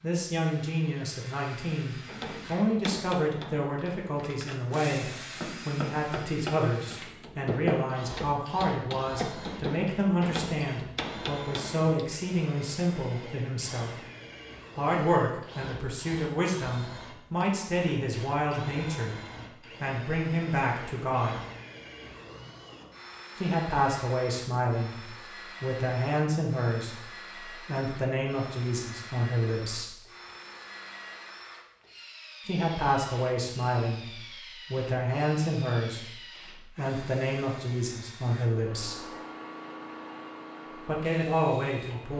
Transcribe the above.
This young genius of 19 only discovered there were difficulties in the way when he had to teach others, and realized how hard it was to make them understand what was so exceedingly simple to himself. Hard work and the pursuit of wisdom might steady his wild nature and bring him back to God. He had passed away smiling, with their hands in hers, and the name of Jesus on her lips. She had passed away smiling, with their hands in hers, and the name of Jesus on her lips, but gave it all away to the poor.